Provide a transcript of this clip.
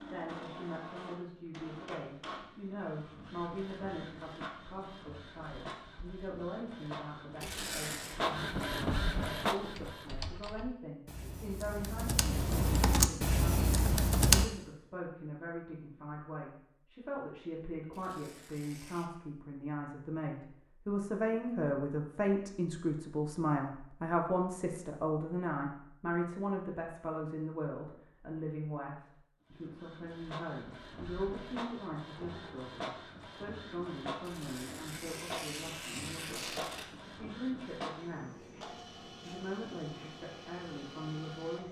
Then, as she met her mother's dubious gaze, "You know, Malvina Bennett has a prodigal child, and you don't know anything about the best of all such or anything. It seemed very nice to me." Elizabeth spoke in a very dignified way. She felt that she appeared quite the experienced housekeeper in the eyes of the maid, who was surveying her with a faint, inscrutable smile. "I have one sister older than I, married to one of the best fellows in the world, and living west. Keeps her home and home, and you're all keen to write a good story, so strongly and suddenly and so utterly lesson in the book. She's reached it with an end, and a moment later stepped airily from the laborious